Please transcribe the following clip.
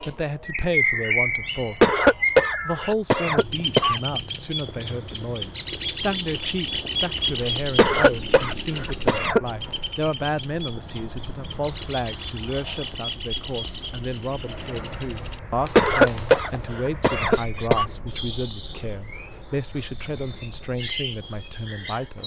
but they had to pay for their want of thought. The whole swarm of bees came out as soon as they heard the noise, stung their cheeks, stuck to their hair and clothes, and soon put them to flight. There were bad men on the seas who put up false flags to lure ships out of their course, and then rob and kill the crew. Fast came, and to wade through the high grass, which we did with care, lest we should tread on some strange thing that might turn and bite us.